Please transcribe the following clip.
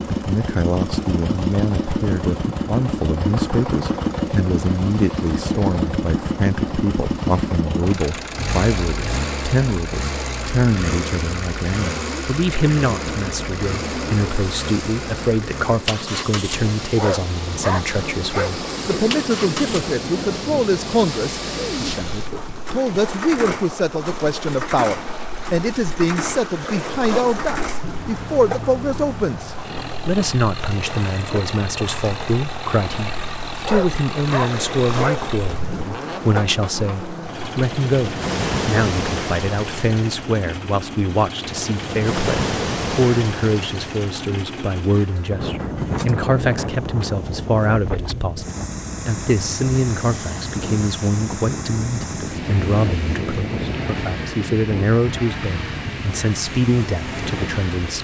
Mikhailovsky a man appeared with an armful of newspapers and was immediately stormed by frantic people offering a ruble, 5 rubles, 10 rubles, tearing at each other like animals. "Believe him not, Master Will," interposed Stutely, afraid that Carfax was going to turn the tables on him in some treacherous way. "The political hypocrite who controls Congress," he shouted, "told us we were to settle the question of power, and it is being settled behind our backs, before the Congress opens." "Let us not punish the man for his master's fault, Will," cried he. "Deal with him only on the score of my quarrel with him, when I shall say, 'Let him go.' Now you can fight it out fair and square, whilst we watch to see fair play." Ford encouraged his foresters by word and gesture, and Carfax kept himself as far out of it as possible. At this, Simeon Carfax became as one quite demented, and Robin interposed. Carfax, he fitted an arrow to his bow, and sent speedy death to the trembling Stutely.